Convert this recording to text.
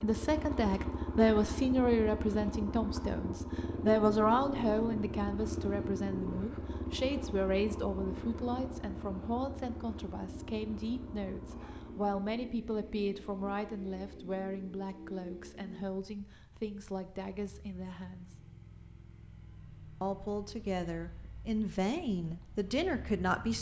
In the second act, there was scenery representing tombstones. There was a round hole in the canvas to represent the moon, shades were raised over the footlights, and from horns and contrabass came deep notes, while many people appeared from right and left wearing black cloaks and holding things like daggers in their hands. All pulled together. In vain! The dinner could not be